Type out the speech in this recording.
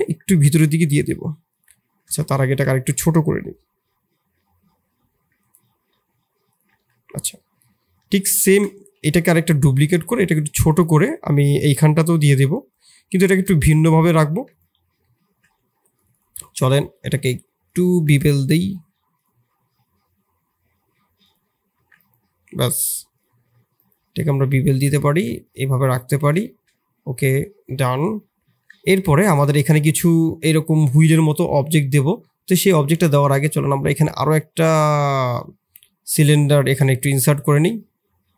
একটু ভিতরের দিকে দিয়ে দেব। আচ্ছা, তার আগে এটাকে আরেকটু ছোট করে নিই। আচ্ছা, ঠিক সেম এটাকে আরেকটা ডুপ্লিকেট করে এটাকে একটু ছোট করে আমি এইখানটাতেও দিয়ে দেব, কিন্তু এটাকে একটু ভিন্নভাবে রাখবো। চলেন এটাকে একটু বিপেল দেই, ব্যাস। এটাকে আমরা বিপেল দিতে পারি, এভাবে রাখতে পারি। ওকে, ডান। এরপরে আমাদের এখানে কিছু এরকম হুইলের মতো অবজেক্ট দেব। তো সেই অবজেক্টটা দেওয়ার আগে চলুন আমরা এখানে আরও একটা সিলিন্ডার এখানে একটু ইনসার্ট করে নিই।